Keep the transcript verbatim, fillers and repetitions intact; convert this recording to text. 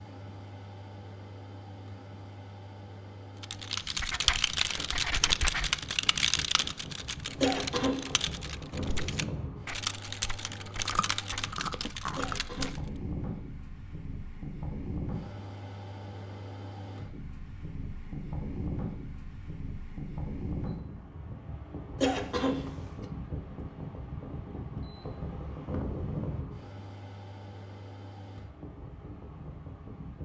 (no speech)